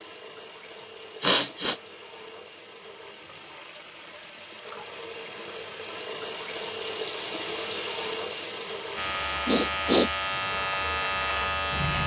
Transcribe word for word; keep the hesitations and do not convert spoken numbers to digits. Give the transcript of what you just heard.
(no speech)